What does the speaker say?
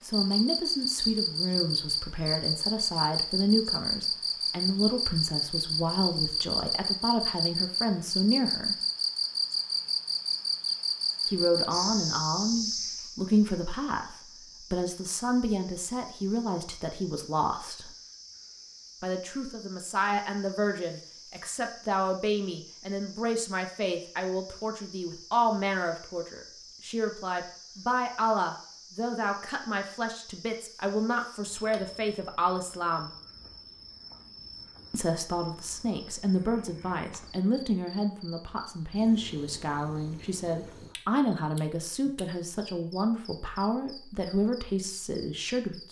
So a magnificent suite of rooms was prepared and set aside for the newcomers, and the little princess was wild with joy at the thought of having her friends so near her. He rode on and on, looking for the path, but as the sun began to set, he realized that he was lost. By the truth of the Messiah and the Virgin, except thou obey me and embrace my faith, I will torture thee with all manner of torture. She replied, By Allah, though thou cut my flesh to bits, I will not forswear the faith of Al-Islam. The princess thought of the snakes and the birds of advice, and lifting her head from the pots and pans she was scouring, she said, I know how to make a soup that has such a wonderful power that whoever tastes it is sure to be